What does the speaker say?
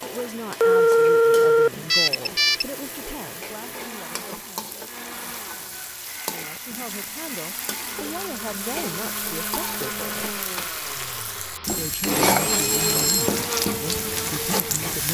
It was not absolutely ugly and gold, but it was prepared, black and yellow. And as she held her candle, the yellow had very much the effect of gold.